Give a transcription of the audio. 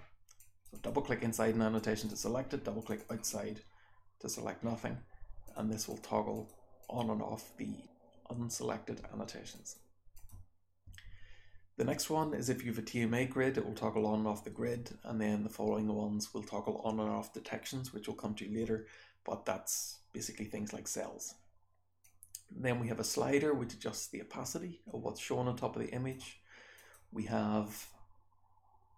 So double click inside an annotation to select it, double click outside to select nothing, and this will toggle on and off the unselected annotations. The next one is if you have a TMA grid, it will toggle on and off the grid, and then the following ones will toggle on and off detections, which will come to you later, but that's basically things like cells. Then we have a slider which adjusts the opacity of what's shown on top of the image. We have